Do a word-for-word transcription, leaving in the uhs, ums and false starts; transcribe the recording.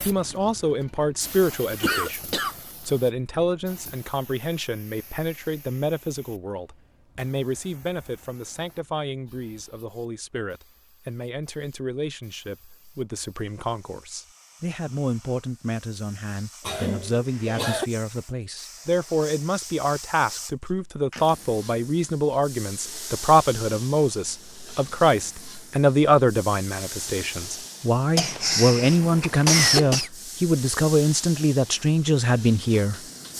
He must also impart spiritual education, so that intelligence and comprehension may penetrate the metaphysical world, and may receive benefit from the sanctifying breeze of the Holy Spirit, and may enter into relationship with the Supreme Concourse. They had more important matters on hand than observing the atmosphere of the place. Therefore, it must be our task to prove to the thoughtful by reasonable arguments the prophethood of Moses, of Christ, and of the other divine manifestations. Why, were anyone to come in here, he would discover instantly that strangers had been here.